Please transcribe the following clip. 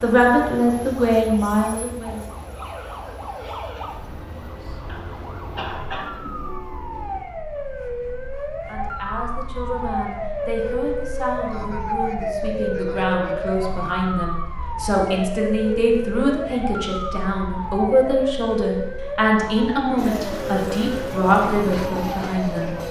The rabbit led the way miles away. And as the children ran, they heard the sound of the broom sweeping the ground close behind them. So instantly they threw the handkerchief down over their shoulder, and in a moment a deep, broad river flowed behind them.